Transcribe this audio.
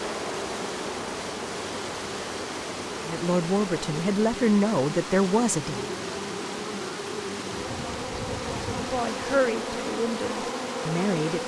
Lord Warburton had let her know that there was a deed. The boy hurried to the window. Mary, it